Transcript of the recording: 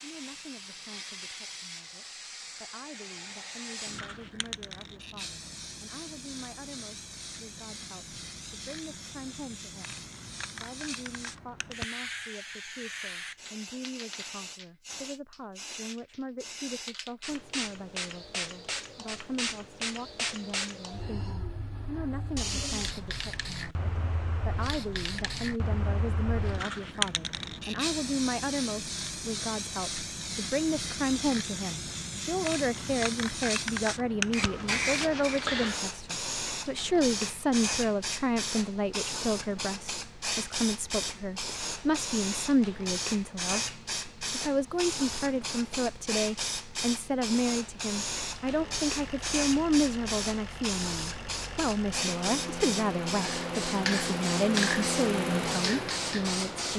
I know nothing of the science of detection, Margaret, but I believe that Henry Dunbar was the murderer of your father, and I will do my uttermost, with God's help, to bring this crime home to him. Love and duty fought for the mastery of her true soul, and duty was the conqueror. There was a pause, during which Margaret seated herself once more by the little table, while Clement Austin walked up and down the room thinking. I know nothing of the science of detection, Margaret, but I believe that Henry Dunbar was the murderer of your father, and I will do my uttermost, with God's help, to bring this crime home to him. You'll order a carriage and pair to be got ready immediately. We'll drive over to Winchester. But surely the sudden thrill of triumph and delight which filled her breast, as Clement spoke to her, must be in some degree akin to love. If I was going to be parted from Philip today, instead of married to him, I don't think I could feel more miserable than I feel now. Well, Miss Laura, it is rather wet, replied Mrs. Madden in a conciliating tone, she murmured.